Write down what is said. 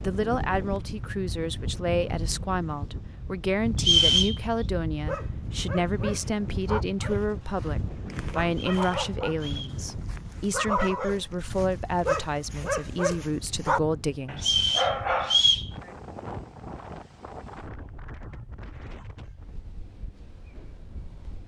The little Admiralty cruisers which lay at Esquimalt were guaranteed that New Caledonia should never be stampeded into a republic by an inrush of aliens. Eastern papers were full of advertisements of easy routes to the gold diggings.